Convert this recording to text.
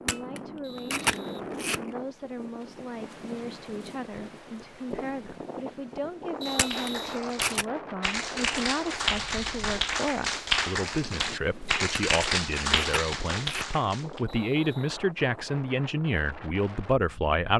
We like to arrange them on those that are most like nearest to each other and to compare them. But if we don't give Madame Hao material to work on, we cannot expect her to work for us. A little business trip, which he often did in his aeroplane, Tom, with the aid of Mr. Jackson the engineer, wheeled the butterfly out